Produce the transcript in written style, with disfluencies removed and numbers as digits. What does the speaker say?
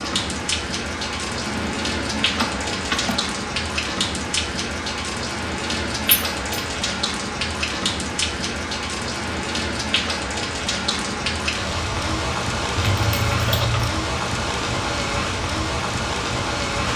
(no speech)